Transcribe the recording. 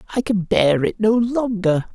I can bear it no longer.